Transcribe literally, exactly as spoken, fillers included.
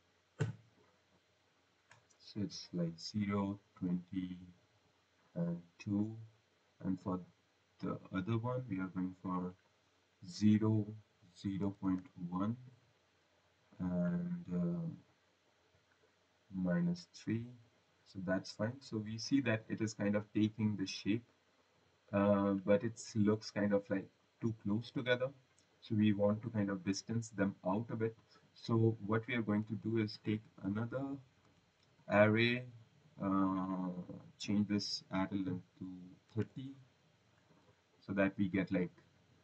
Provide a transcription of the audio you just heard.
So it's like zero, twenty, and two. And for the other one, we are going for zero, zero point one, and uh, minus three. So that's fine. So we see that it is kind of taking the shape, uh, but it looks kind of like too close together. So we want to kind of distance them out a bit. So what we are going to do is take another array, uh, change this addl to thirty, so that we get like